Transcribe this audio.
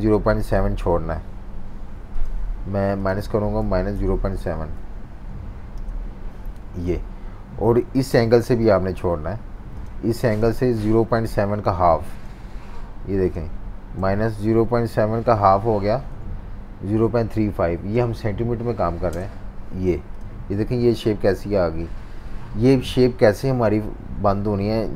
0.7 छोड़ना है, मैं माइनस करूँगा -0.7 ये, और इस एंगल से भी आपने छोड़ना है, इस एंगल से 0.7 का हाफ, ये देखें -0.7 का हाफ हो गया 0.35। ये हम सेंटीमीटर में काम कर रहे हैं। ये देखें ये शेप कैसी आ गई, ये शेप कैसे हमारी बंद होनी है।